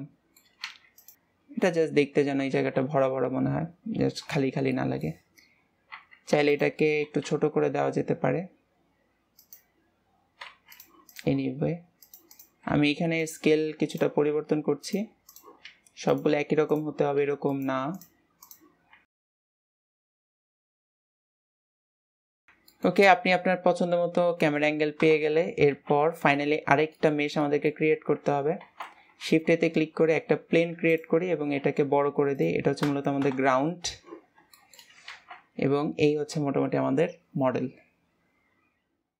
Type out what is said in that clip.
এটা জাস্ট দেখতে যেন এই জায়গাটা ভরা ভরা মনে হয়, জাস্ট খালি খালি না লাগে। চাইলে এটাকে একটু ছোট করে দেওয়া যেতে পারে। এনিওয়ে আমি এখানে স্কেল কিছুটা পরিবর্তন করছি, সবগুলো একই রকম হতে হবে এরকম না। ওকে, আপনি আপনার পছন্দ মতো ক্যামেরা অ্যাঙ্গেল পেয়ে গেলে এরপর ফাইনালি আরেকটা মেশ আমাদেরকে ক্রিয়েট করতে হবে। শিফটেতে ক্লিক করে একটা প্লেন ক্রিয়েট করি এবং এটাকে বড় করে দিই। এটা হচ্ছে মূলত আমাদের গ্রাউন্ড এবং এই হচ্ছে মোটামুটি আমাদের মডেল।